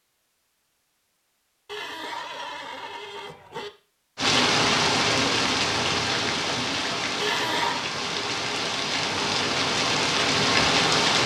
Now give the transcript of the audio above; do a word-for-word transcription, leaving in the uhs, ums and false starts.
(no speech)